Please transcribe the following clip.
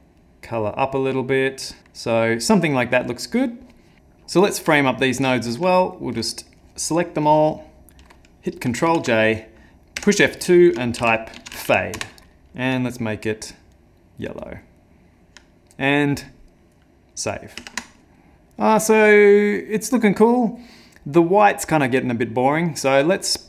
color up a little bit. So something like that looks good. So let's frame up these nodes as well. We'll just select them all, hit Ctrl J, push F2 and type fade. And let's make it yellow. And save. So it's looking cool. The white's kind of getting a bit boring. So let's